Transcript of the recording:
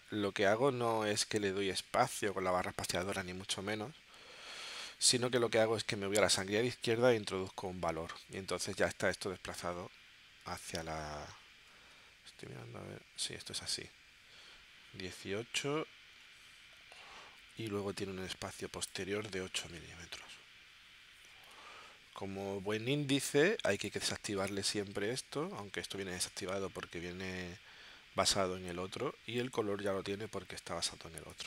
lo que hago no es que le doy espacio con la barra espaciadora, ni mucho menos, sino que lo que hago es que me voy a la sangría de izquierda e introduzco un valor. Y entonces ya está esto desplazado hacia la... Estoy mirando a ver... Sí, esto es así. 18 y luego tiene un espacio posterior de 8 milímetros. Como buen índice hay que desactivarle siempre esto, aunque esto viene desactivado porque viene basado en el otro, y el color ya lo tiene porque está basado en el otro.